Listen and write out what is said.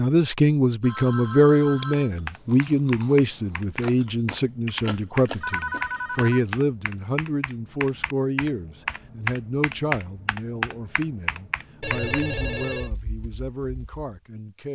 Now this king was become a very old man, weakened and wasted with age and sickness and decrepitude, for he had lived 180 years, and had no child, male or female, by reason whereof he was ever in cark and care.